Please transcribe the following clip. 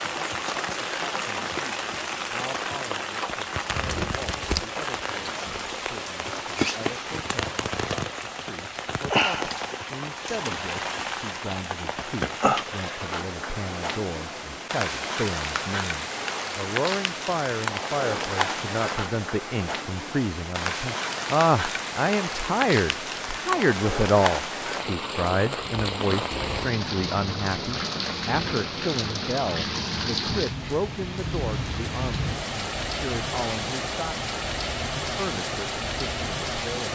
Now apologies for the stone walls and other creations of prisons to be either protested by the priests or troubled. Instead of which, he grounded his teeth, went to the little panel door, and shouted Phelan's name. A roaring fire in the fireplace could not prevent the ink from freezing on the pen. "Ah, I am tired with it all!" he cried, in a voice strangely unhappy. After a chilling bell, the Kid broke in the door to the armory and secured all of his documents and furniture consisting of a pair of